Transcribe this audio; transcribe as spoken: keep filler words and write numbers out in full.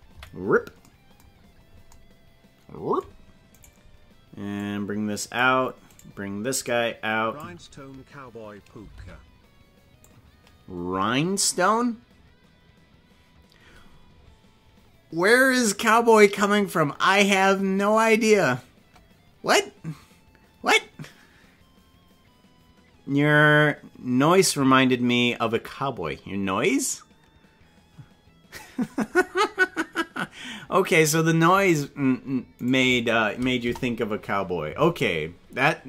Rip. Rip. And bring this out. Bring this guy out. Rhinestone Cowboy Puka. Rhinestone? Where is Cowboy coming from? I have no idea. What? What? Your noise reminded me of a cowboy. Your noise? Okay, so the noise made uh, made you think of a cowboy. Okay, that